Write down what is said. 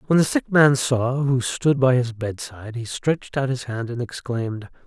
When the sick man saw who stood by his bedside, he stretched out his hand and exclaimed,